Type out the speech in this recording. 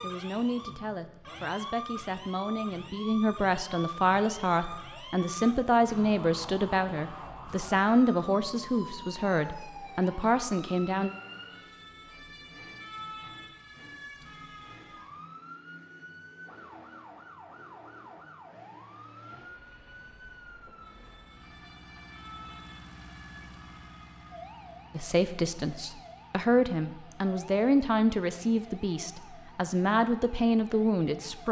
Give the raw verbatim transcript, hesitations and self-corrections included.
There was no need to tell it, for as Becky sat moaning and beating her breast on the fireless hearth, and the sympathizing neighbours stood about her, the sound of a horse's hoofs was heard, and the parson came down. A safe distance. I heard him, and was there in time to receive the beast, as mad with the pain of the wound it sprung